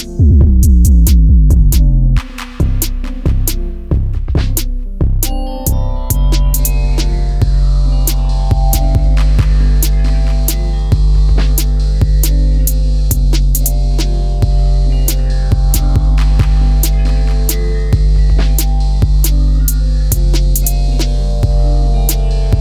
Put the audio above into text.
(no speech)